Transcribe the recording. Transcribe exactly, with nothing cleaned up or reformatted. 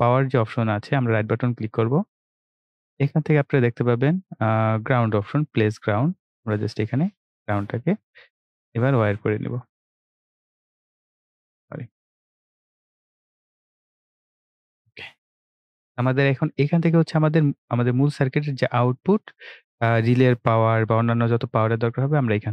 পাওয়ার যে অপশন আছে আমরা রাইট বাটন ক্লিক করব। এখান থেকে আপনারা দেখতে পাবেন গ্রাউন্ড অপশন, প্লেস গ্রাউন্ড। আমরা জাস্ট এখানে গ্রাউন্ডটাকে এবার ওয়্যার করে নেব। সরি ওকে, আমাদের এখন এখান থেকে হচ্ছে আমাদের আমাদের মূল সার্কিটের যে আউটপুট রিলের পাওয়ার বা অন্যান্য যত পাওয়ারের দরকার হবে আমরা এখান